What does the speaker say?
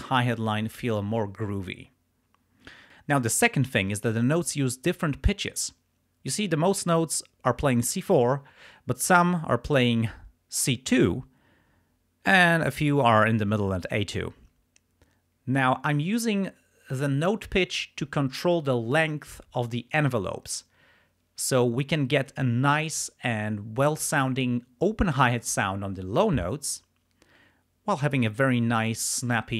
hi-hat line feel more groovy. Now the second thing is that the notes use different pitches. You see, the most notes are playing C4, but some are playing C2, and a few are in the middle at A2. Now I'm using the note pitch to control the length of the envelopes, so we can get a nice and well-sounding open hi-hat sound on the low notes, while having a very nice, snappy